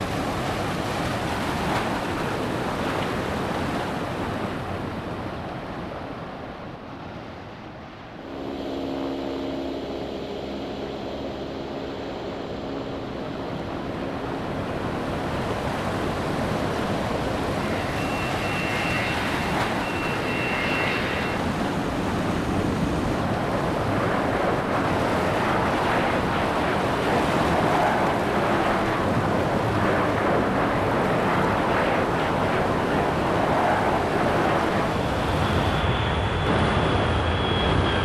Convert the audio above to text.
(no speech)